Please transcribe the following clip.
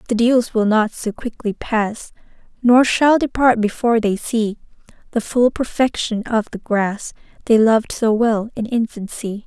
The dews will not so quickly pass, nor shall depart before they see the full perfection of the grass they loved so well in infancy.